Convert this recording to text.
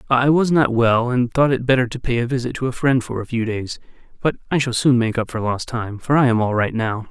I was not well and thought it better to pay a visit to a friend for a few days, but I shall soon make up for lost time, for I am all right now.